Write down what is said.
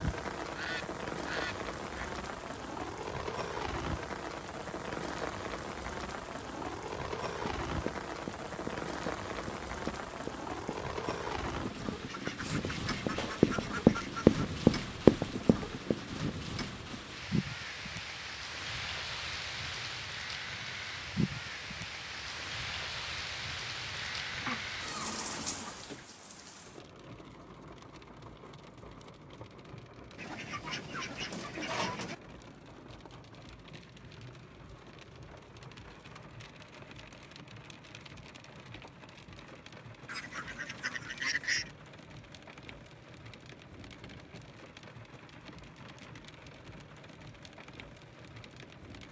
(no speech)